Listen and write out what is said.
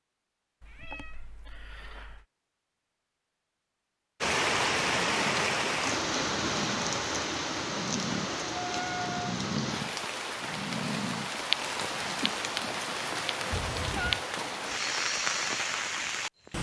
(no speech)